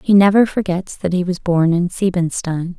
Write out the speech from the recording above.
He never forgets that he was born in Siebenstein.